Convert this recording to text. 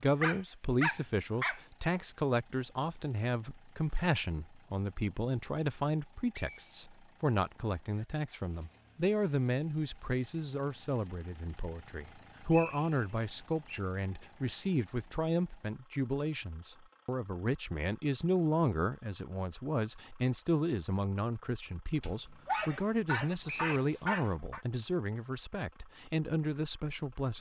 Governors, police officials, tax collectors often have compassion on the people and try to find pretexts for not collecting the tax from them. They are the men whose praises are celebrated in poetry, who are honored by sculpture and received with triumphant jubilations. The power of a rich man is no longer, as it once was, and still is among non-Christian peoples, regarded as necessarily honorable and deserving of respect, and under the special blessing